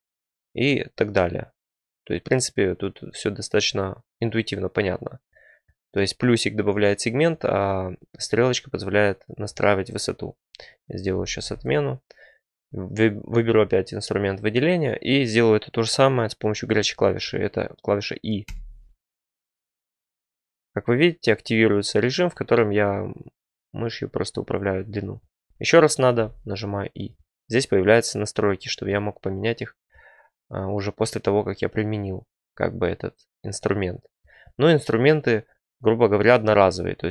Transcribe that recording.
и так далее. То есть, в принципе, тут все достаточно интуитивно понятно. То есть плюсик добавляет сегмент, а стрелочка позволяет настраивать высоту. Сделаю сейчас отмену. Выберу опять инструмент выделения и сделаю это то же самое с помощью горячей клавиши. Это клавиша И. Как вы видите, активируется режим, в котором я мышью просто управляю длину. Еще раз надо, нажимаю И. Здесь появляются настройки, чтобы я мог поменять их уже после того, как я применил как бы этот инструмент. Но инструменты, грубо говоря, одноразовые. То